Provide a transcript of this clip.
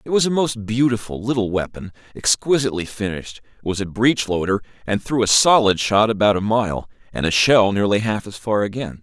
It was a most beautiful little weapon, exquisitely finished. It was a breech loader and threw a solid shot about a mile, and a shell nearly half as far again.